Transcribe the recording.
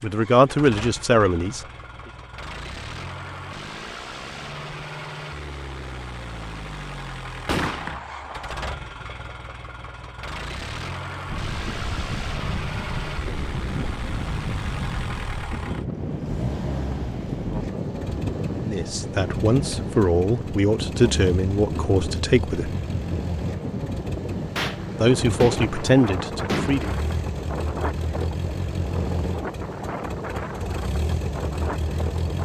With regard to religious ceremonies, that once for all we ought to determine what course to take with it. Those who falsely pretended to the freedom